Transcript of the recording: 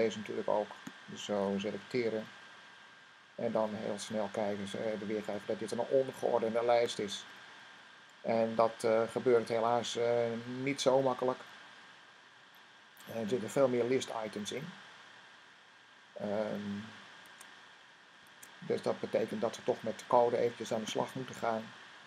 Deze natuurlijk ook. Zo selecteren. En dan heel snel kijken, de weergeven dat dit een ongeordende lijst is. En dat gebeurt helaas niet zo makkelijk. Er zitten veel meer list items in. Dus dat betekent dat we toch met de code eventjes aan de slag moeten gaan.